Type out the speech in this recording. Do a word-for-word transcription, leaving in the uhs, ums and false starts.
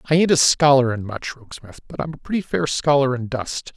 I ain't a scholar in much, Roguesmith, but I'm a pretty fair scholar in dust.